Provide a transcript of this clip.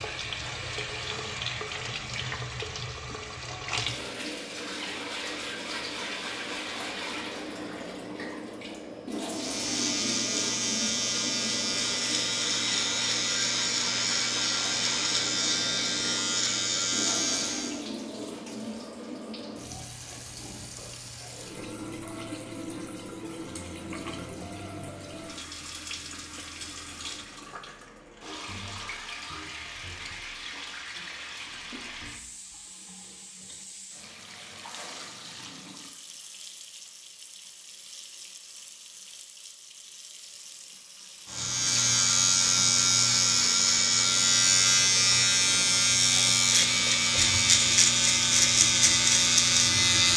(no speech)